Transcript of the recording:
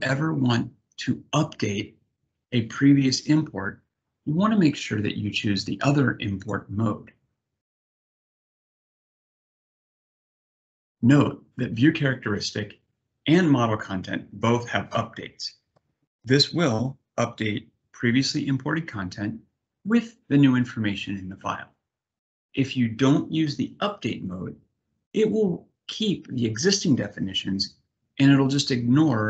ever want to update a previous import, you want to make sure that you choose the other import mode. Note that view characteristic and model content both have updates. This will update previously imported content with the new information in the file. If you don't use the update mode, it will keep the existing definitions and it'll just ignore